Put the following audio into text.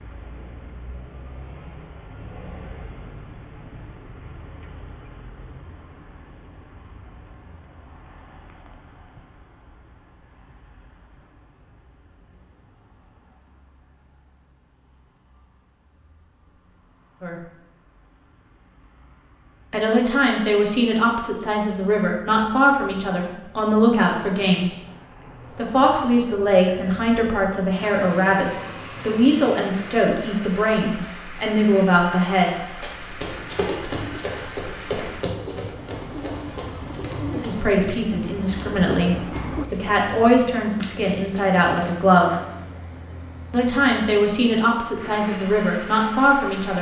At other times they were seen at opposite sides of the river, not far from each other, on the lookout for game. The fox leaves the legs and hinder parts of a hare or rabbit. The weasel and stoat eat the brains and nibble about the head. This is prey to pieces indiscriminately. The cat always turns the skin inside out like a glove. Other times they were seen at opposite sides of the river, not far from each other,